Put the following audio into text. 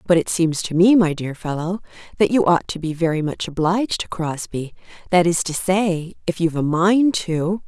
But it seems to me, my dear fellow, that you ought to be very much obliged to Crosbie. That is to say, if you've a mind to."